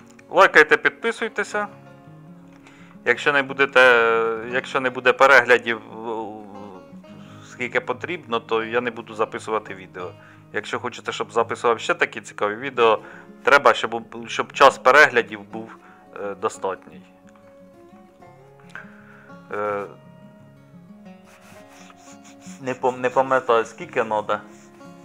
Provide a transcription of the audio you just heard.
Лайкайте, підписуйтеся. Якщо не буде переглядів скільки потрібно, то я не буду записувати відео. Якщо хочете, щоб записував ще такі цікаві відео, треба, щоб час переглядів був достатній. Не пам'ятаю, скільки треба.